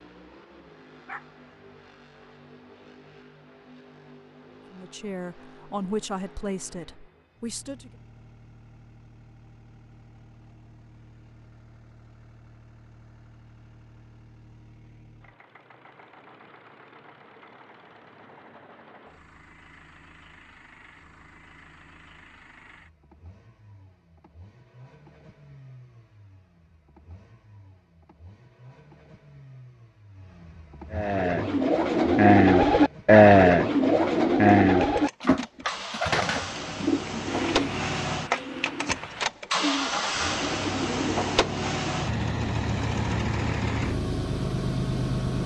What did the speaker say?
From the chair on which I had placed it. We stood together.